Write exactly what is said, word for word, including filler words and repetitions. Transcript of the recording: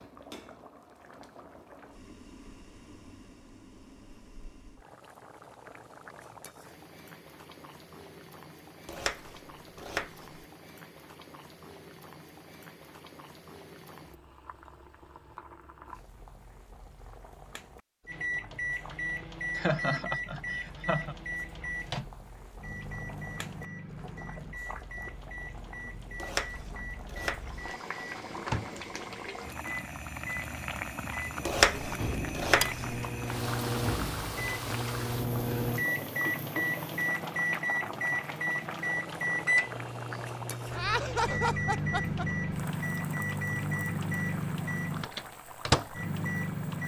(no speech)